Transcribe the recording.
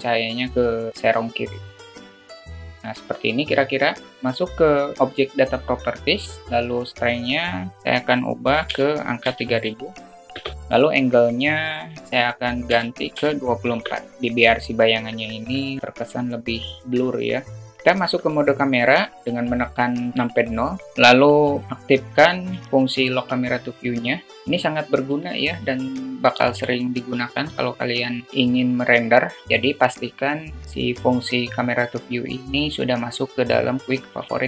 cahayanya ke serong kiri. Nah, seperti ini kira-kira. Masuk ke objek data properties, lalu strength-nya saya akan ubah ke angka 3000. Lalu angle-nya saya akan ganti ke 24. Biar si bayangannya ini terkesan lebih blur ya. Kita masuk ke mode kamera dengan menekan numpad 0, lalu aktifkan fungsi lock camera to view-nya. Ini sangat berguna ya, dan bakal sering digunakan kalau kalian ingin merender. Jadi pastikan si fungsi camera to view ini sudah masuk ke dalam quick favorite